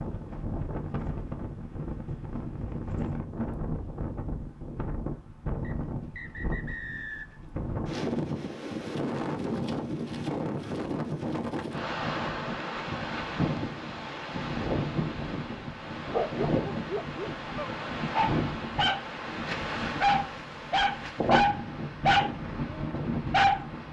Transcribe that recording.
(no speech)